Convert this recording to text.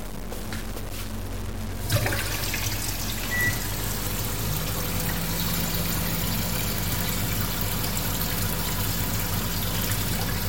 (no speech)